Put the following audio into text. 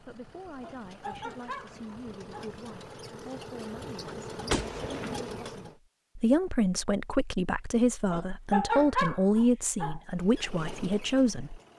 But before I die, I should like to see you with a good wife. Therefore, money. The young prince went quickly back to his father and told him all he had seen and which wife he had chosen.